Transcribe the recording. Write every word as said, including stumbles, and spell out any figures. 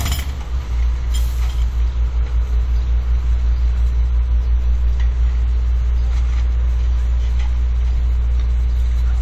(no speech)